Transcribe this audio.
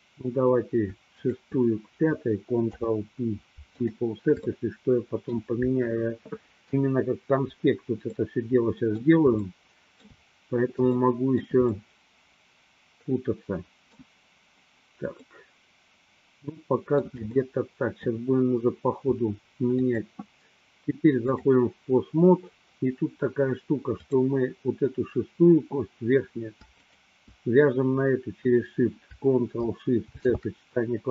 Ну, давайте 6-ю к 5-й, Ctrl-P, People Set, если что, я потом поменяю. Именно как конспект вот это все дело сейчас сделаю, поэтому могу еще путаться. Так, ну пока где-то так. Сейчас будем уже по ходу менять. Теперь заходим в PostMod, и тут такая штука, что мы вот эту 6-ю кость верхнюю вяжем на эту через Shift, Ctrl-Shift, сочетание